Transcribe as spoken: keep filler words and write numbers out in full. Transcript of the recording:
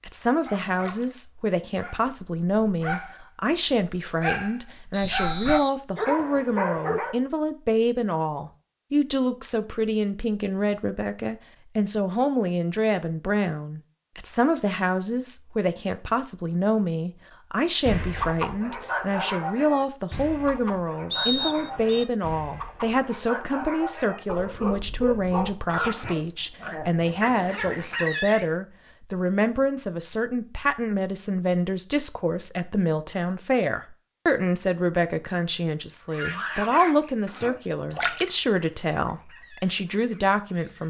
at some of the houses where they can't possibly know me, I shan't be frightened, and I shall reel off the whole rigmarole, invalid, babe, and all. You do look so pretty in pink and red, Rebecca, and so homely in drab and brown. At some of the houses where they can't possibly know me, I shan't be frightened, and I shall reel off the whole rigmarole, invalid, babe, and all. They had the soap company's circular from which to arrange a proper speech, and they had, what was still better, the remembrance of a certain patent medicine vendor's discourse at the Milltown Fair. "Certain," said Rebecca conscientiously, "but I'll look in the circular. It's sure to tell." And she drew the document from